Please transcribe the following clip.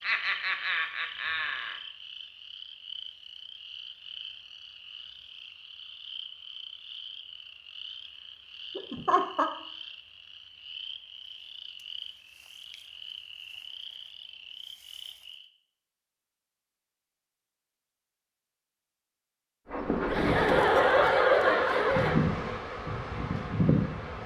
(no speech)